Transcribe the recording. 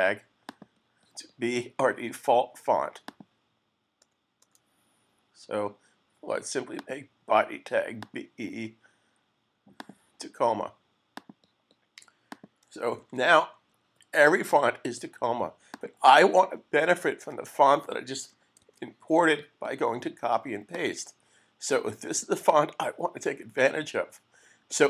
tag to be our default font. So let's simply make body tag be Tacoma. So now every font is Tacoma, but I want to benefit from the font that I just imported by going to copy and paste. So this is the font I want to take advantage of. So